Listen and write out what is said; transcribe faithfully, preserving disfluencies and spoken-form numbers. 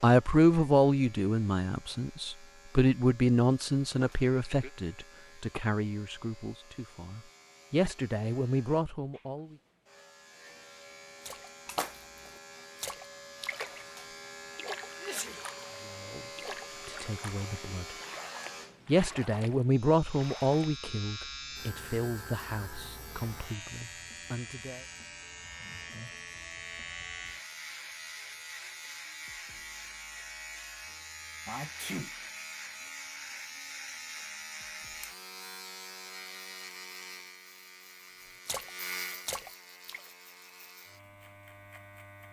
I approve of all you do in my absence, but it would be nonsense and appear affected to carry your scruples too far. Yesterday, when we brought home all we... to take away the blood. Yesterday, when we brought home all we killed, it filled the house completely. And today... Achoo.